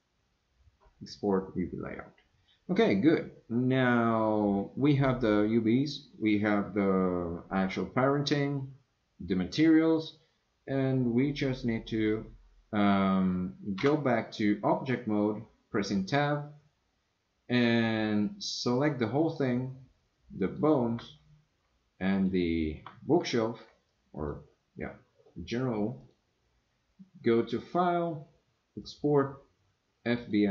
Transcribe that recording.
export UV layout. Okay, good. Now we have the UVs, we have the actual parenting, the materials, and we just need to go back to object mode, pressing tab, and select the whole thing, the bones and the bookshelf, or yeah, general. Go to File, Export, FBI.